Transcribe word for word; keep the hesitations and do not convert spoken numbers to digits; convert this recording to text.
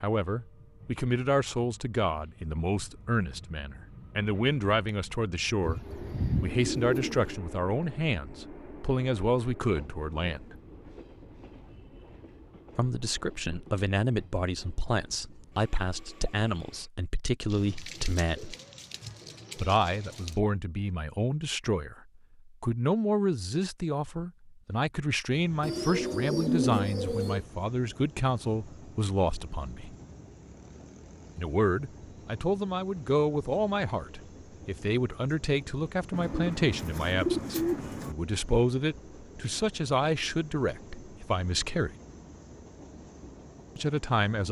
However, we committed our souls to God in the most earnest manner, and the wind driving us toward the shore, we hastened our destruction with our own hands, pulling as well as we could toward land. From the description of inanimate bodies and plants, I passed to animals, and particularly to man. But I, that was born to be my own destroyer, could no more resist the offer than I could restrain my first rambling designs when my father's good counsel was lost upon me. In a word, I told them I would go with all my heart, if they would undertake to look after my plantation in my absence, and would dispose of it to such as I should direct, if I miscarried, such at a time as